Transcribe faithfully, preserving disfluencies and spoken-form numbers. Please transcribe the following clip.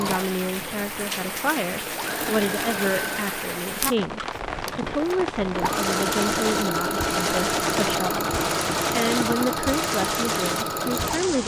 domineering character had a fire, what is ever after maintained. The total attendance was exemplary not of the shell, and when the Prince left Madrid, he was firmly